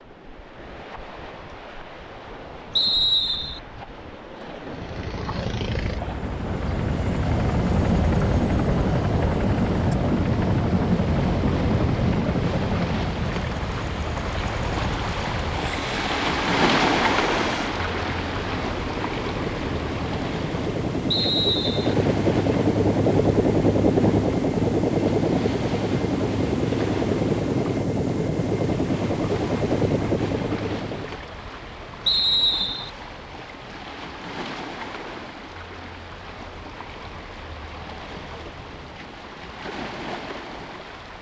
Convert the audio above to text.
(no speech)